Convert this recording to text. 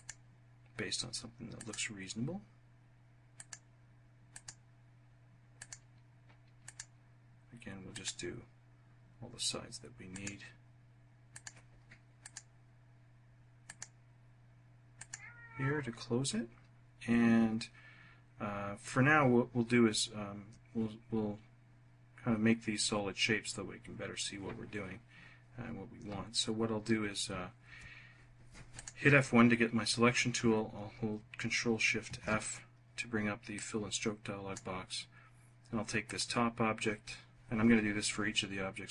based on something that looks reasonable. Again, we'll just do all the sides that we need. Here to close it, and for now what we'll do is we'll kind of make these solid shapes so we can better see what we're doing and what we want. So what I'll do is hit F1 to get my selection tool. I'll hold Control-Shift-F to bring up the Fill and Stroke dialog box, and I'll take this top object, and I'm going to do this for each of the objects